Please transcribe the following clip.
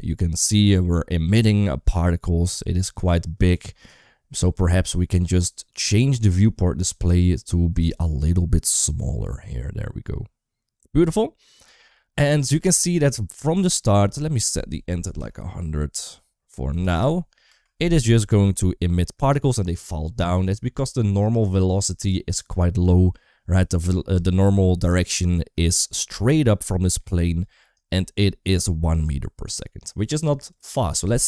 You can see we're emitting particles. It is quite big. So perhaps we can just change the viewport display to be a little bit smaller here. There we go. Beautiful. And you can see that from the start, let me set the end at like 100 for now. It is just going to emit particles and they fall down. That's because the normal velocity is quite low, right? The normal direction is straight up from this plane and it is 1 meter per second, which is not fast. So let's